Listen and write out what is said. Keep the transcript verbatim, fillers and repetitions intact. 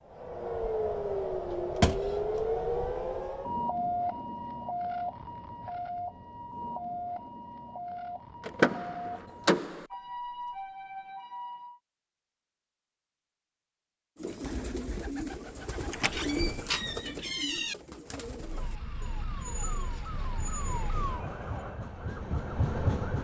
(no speech)